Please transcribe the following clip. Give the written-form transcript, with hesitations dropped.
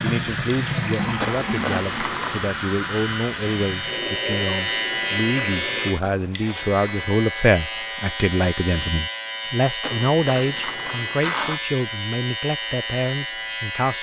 may conclude the uninterrupted gallop, so that you will owe no ill will to Signor Luigi, who has indeed throughout this whole affair acted like a gentleman. Lest in old age ungrateful children may neglect their parents and cast